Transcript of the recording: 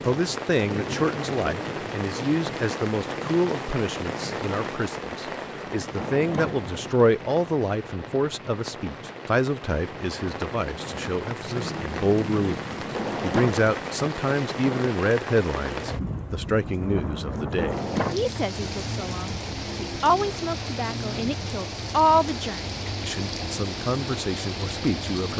So this thing that shortens life and is used as the most cruel of punishments in our prisons is the thing that will destroy all the life and force of a speech. Size of type is his device to show emphasis in bold relief. He brings out, sometimes even in red headlines, the striking news of the day. He says he took so long. He always smoked tobacco and it killed all the germs. In some conversation or speech you have heard.